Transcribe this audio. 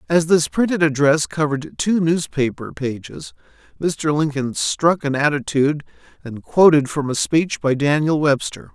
As this printed address covered 2 newspaper pages, Mr. Lincoln struck an attitude and quoted from a speech by Daniel Webster.